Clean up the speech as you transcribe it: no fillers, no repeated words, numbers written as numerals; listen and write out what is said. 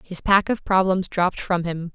His pack of problems dropped from him.